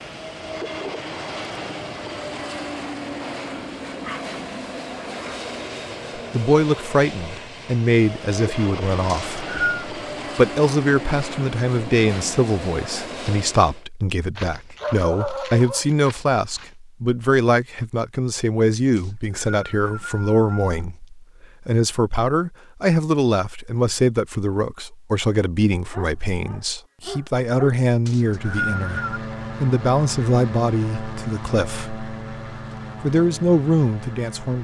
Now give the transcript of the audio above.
The boy looked frightened and made as if he would run off. But Elzevir passed him the time of day in a civil voice, and he stopped and gave it back. "No, I have seen no flask, but very like have not come the same way as you, being sent out here from Lower Moyne. And as for powder, I have little left, and must save that for the rooks, or shall get a beating for my pains. Keep thy outer hand near to the inner, and the balance of thy body to the cliff, for there is no room to dance horn